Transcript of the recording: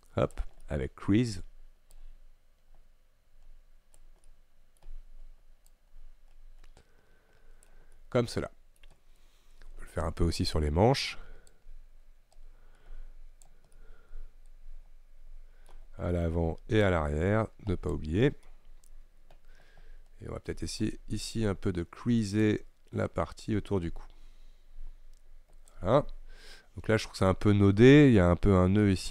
Hop, avec crease. Comme cela. On peut le faire un peu aussi sur les manches. À l'avant et à l'arrière, ne pas oublier. Et on va peut-être essayer ici un peu de creaser la partie autour du cou. Voilà. Donc là, je trouve que c'est un peu nodé. Il y a un peu un nœud ici